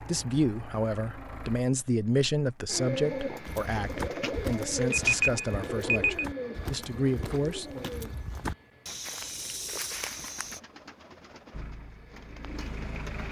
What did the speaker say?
This view, however, demands the admission of the subject or act in the sense discussed in our first lecture. This degree of force